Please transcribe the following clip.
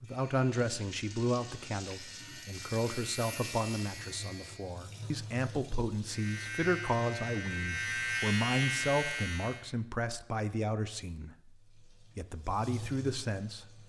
Without undressing, she blew out the candle and curled herself upon the mattress on the floor. These ample potencies, fitter cause I ween, were mine self than marks impressed by the outer scene. Yet the body through the sense,